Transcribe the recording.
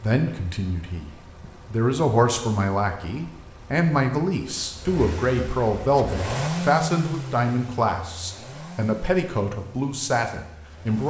Then continued he, there is a horse for my lackey, and my valise, too, of gray pearl velvet, fastened with diamond clasps, and a petticoat of blue satin, embroidered